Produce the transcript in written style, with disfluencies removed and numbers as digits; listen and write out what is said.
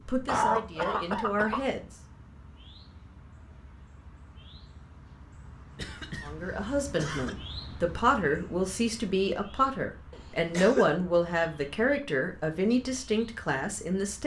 put this idea into our heads. Longer a husbandman. The potter will cease to be a potter, and no one will have the character of any distinct class in the state.